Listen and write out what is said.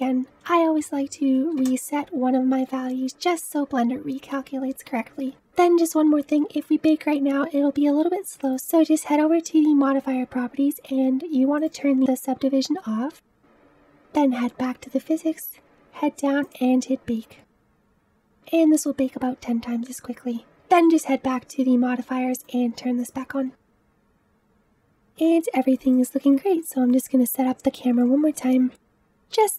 And I always like to reset one of my values just so Blender recalculates correctly. Then just one more thing, if we bake right now, it'll be a little bit slow. So just head over to the modifier properties and you want to turn the subdivision off. Then head back to the physics, head down and hit bake. And this will bake about 10 times as quickly. Then just head back to the modifiers and turn this back on. And everything is looking great, so I'm just going to set up the camera one more time, just